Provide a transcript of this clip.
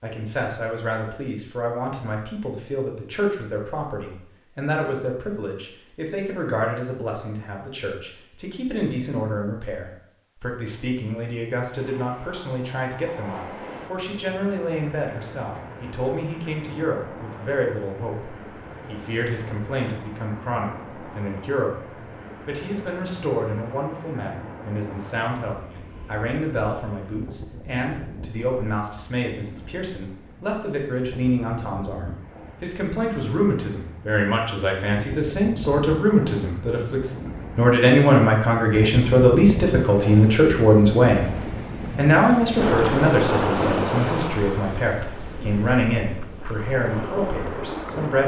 I confess I was rather pleased, for I wanted my people to feel that the church was their property, and that it was their privilege, if they could regard it as a blessing to have the church, to keep it in decent order and repair. Strictly speaking, Lady Augusta did not personally try to get them up, for she generally lay in bed herself. He told me he came to Europe with very little hope. He feared his complaint had become chronic and incurable, but he has been restored in a wonderful manner and is in sound health. I rang the bell for my boots, and, to the open-mouthed dismay of Mrs. Pearson, left the vicarage leaning on Tom's arm. His complaint was rheumatism, very much as I fancy the same sort of rheumatism that afflicts me. Nor did anyone in my congregation throw the least difficulty in the churchwarden's way. And now I must refer to another circumstance in the history of my parish. Came running in, her hair in curl papers, some bread